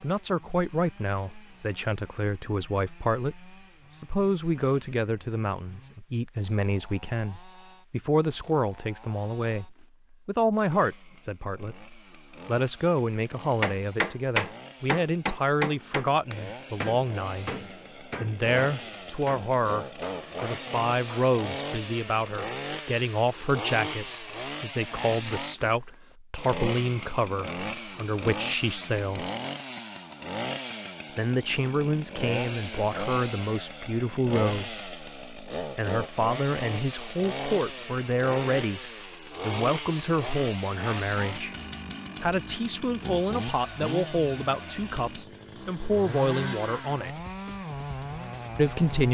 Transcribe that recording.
"The nuts are quite ripe now," said Chanticleer to his wife Partlet. "Suppose we go together to the mountains and eat as many as we can, before the squirrel takes them all away." "With all my heart," said Partlet. "Let us go and make a holiday of it together." We had entirely forgotten the Long Nine, and there, to our horror, were the 5 rogues busy about her, getting off her jacket, as they called the stout tarpaulin cover under which she sailed. Then the chamberlains came and brought her the most beautiful robe, and her father and his whole court were there already, and welcomed her home on her marriage. "Add a teaspoonful in a pot that will hold about 2 cups, and pour boiling water on it." Continued